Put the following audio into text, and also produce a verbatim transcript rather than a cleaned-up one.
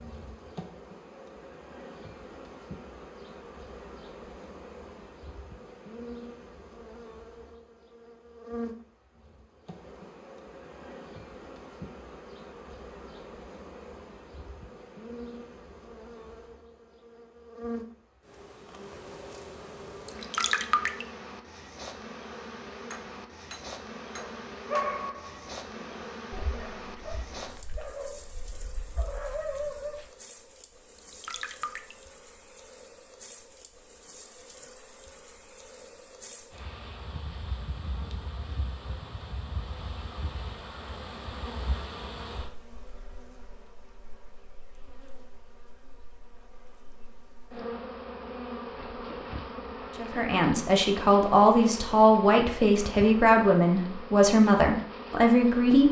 Her aunts, as she called all these tall, white-faced, heavy-browed women, was her mother. Every greedy